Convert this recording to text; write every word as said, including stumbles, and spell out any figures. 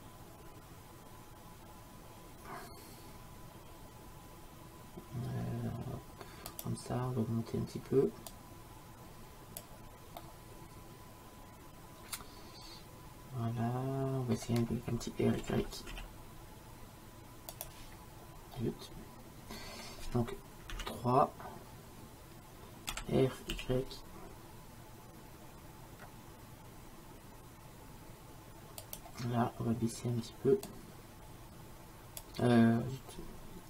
Euh, comme ça, on va augmenter un petit peu. Voilà, on va essayer avec un petit R Y. Donc trois R Y. Là, on va baisser un petit peu. Euh,